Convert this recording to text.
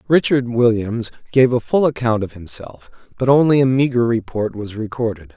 Richard Williams gave a full account of himself, but only a meager report was recorded.